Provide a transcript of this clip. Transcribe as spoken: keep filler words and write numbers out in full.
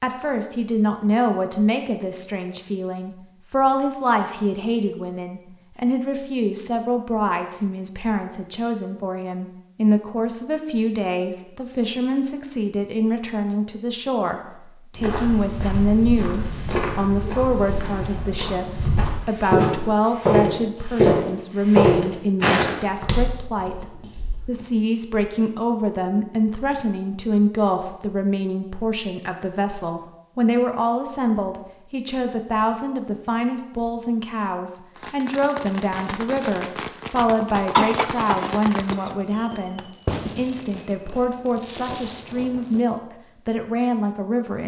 At first he did not know what to make of this strange feeling, for all his life he had hated women, and had refused several brides whom his parents had chosen for him. In the course of a few days the fishermen succeeded in returning to the shore, taking with them the news, on the forward part of the ship about twelve wretched persons remained in most desperate plight, the seas breaking over them and threatening to engulf the remaining portion of the vessel. When they were all assembled, he chose a thousand of the finest bulls and cows, and drove them down to the river, followed by a great crowd wondering what would happen. The instant there poured forth such a stream of milk that it ran like a river